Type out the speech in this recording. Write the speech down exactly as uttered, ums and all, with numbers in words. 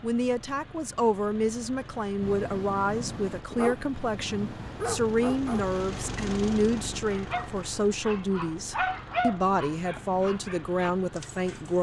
When the attack was over, Missus McLean would arise with a clear complexion, serene nerves, and renewed strength for social duties. The body had fallen to the ground with a faint groan.